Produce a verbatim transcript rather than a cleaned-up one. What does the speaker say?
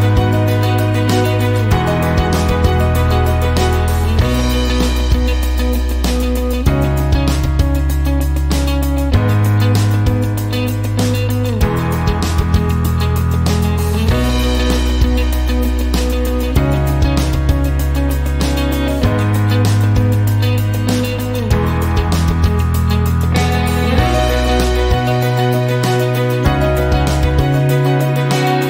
(no speech)